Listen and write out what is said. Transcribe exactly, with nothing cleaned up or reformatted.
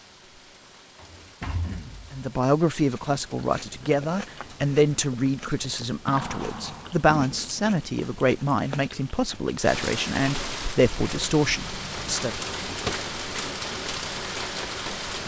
the biography of a classical writer together, and then to read criticism afterwards. The balanced sanity of a great mind makes impossible exaggeration and, therefore, distortion. Study.